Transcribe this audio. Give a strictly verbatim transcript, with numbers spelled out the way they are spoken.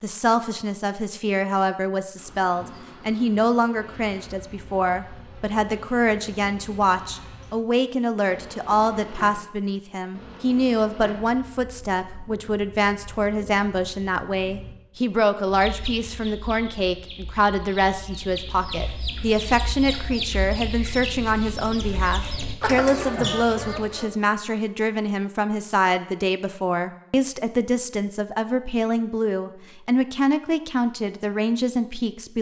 The selfishness of his fear, however, was dispelled, and he no longer cringed as before, but had the courage again to watch, awake and alert to all that passed beneath him. He knew of but one footstep which would advance toward his ambush in that way. He broke a large piece from the corn cake and crowded the rest into his pocket. The affectionate creature had been searching on his own behalf, careless of the blows with which his master had driven him from his side the day before. He gazed at the distance of ever-paling blue, and mechanically counted the ranges and peaks below